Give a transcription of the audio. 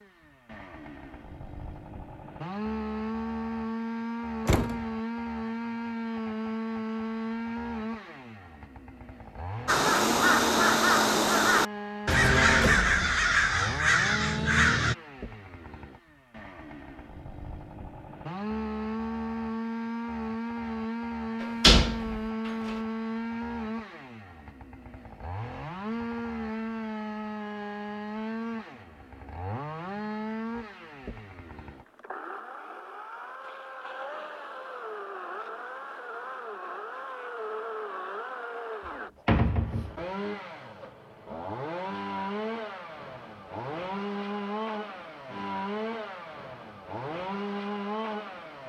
(no speech)